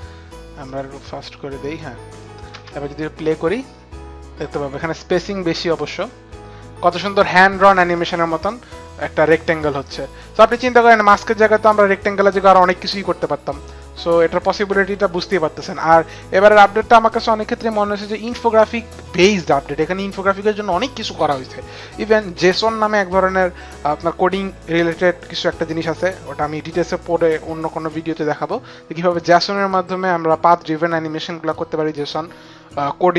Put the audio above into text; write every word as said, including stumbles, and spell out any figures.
আমরা একটু ফাস্ট করে দেই। হ্যাঁ, এবার যদি প্লে করি দেখতে পাবো এখানে স্পেসিং বেশি অবশ্য, কত সুন্দর হ্যান্ড ড্রন অ্যানিমেশনের মতন একটা রেক্টেঙ্গেল হচ্ছে। সো আপনি চিন্তা করেন মাস্কের জায়গায় তো আমরা রেক্টেঙ্গেলের জায়গায় আরো অনেক কিছুই করতে পারতাম। সো এটার পসিবিলিটিটা বুঝতেই পারতেছেন। আর এবারের আপডেটটা আমার কাছে অনেক ক্ষেত্রে মনে হয়েছে যে ইনফোগ্রাফিক বেসড আপডেট, এখানে ইনফোগ্রাফিকের জন্য অনেক কিছু করা হয়েছে। ইভেন জেসন নামে এক ধরনের আপনার কোডিং রিলেটেড কিছু একটা জিনিস আছে, ওটা আমি ডিটেলসে পরে অন্য কোনো ভিডিওতে দেখাবো কীভাবে জেসনের মাধ্যমে আমরা পাথ ড্রিভেন অ্যানিমেশনগুলো করতে পারি জেসন কোডিং